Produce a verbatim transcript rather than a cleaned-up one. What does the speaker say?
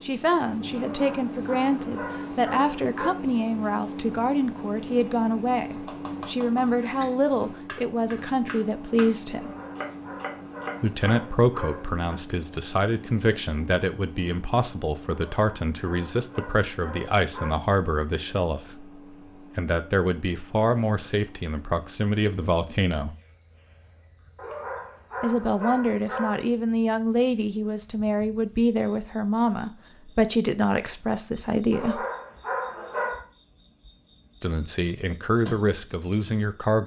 She found she had taken for granted that after accompanying Ralph to Gardencourt he had gone away. She remembered how little it was a country that pleased him. Lieutenant Procope pronounced his decided conviction that it would be impossible for the tartan to resist the pressure of the ice in the harbor of the Shelif, and that there would be far more safety in the proximity of the volcano. Isabel wondered if not even the young lady he was to marry would be there with her mamma, but she did not express this idea. Incur the risk of losing your cargo